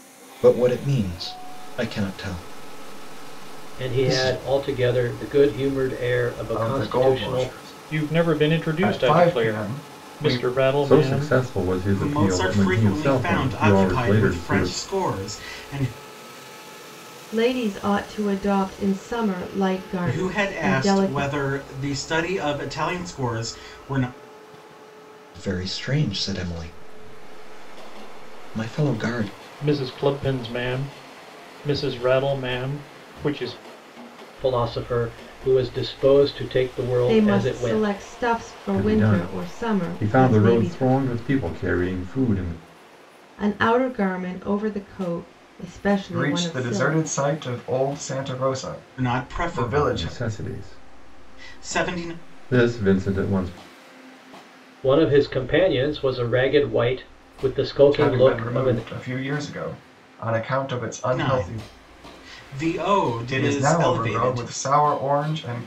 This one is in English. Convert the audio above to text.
but what it means, I cannot tell. And he had altogether the good-humored air of a constitutional... You've never been introduced as a player. Mr. Rattleman. So successful was his appeal Mozart when he himself found occupied with French scores, and ladies ought to adopt in summer light garments. Who had asked whether the study of Italian scores were not... Very strange, said Emily. My fellow guard. Mrs. Clubpins, ma'am. Mrs. Rattle, ma'am. Which is... philosopher who was disposed to take the world as it went. They must select stuffs for winter or summer. He found the road thronged with people carrying food and... An outer garment over the coat, especially one of silk. Reached the deserted site of old Santa Rosa. Not preferable. The village necessities. 17. This Vincent at once... One of his companions was a ragged wight with the skulking look of a few years ago, on account of its unhealthy... The ode is now elevated with sour orange and